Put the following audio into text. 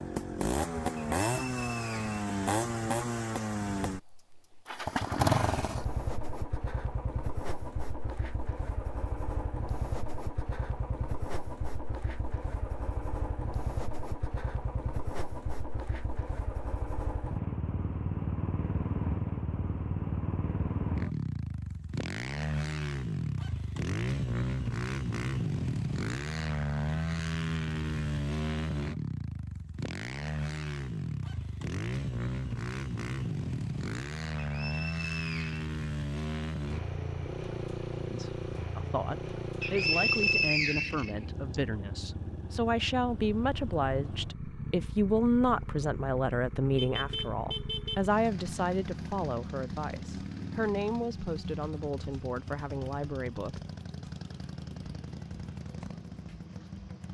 Thought is likely to end in a ferment of bitterness. So I shall be much obliged if you will not present my letter at the meeting after all, as I have decided to follow her advice. Her name was posted on the bulletin board for having library books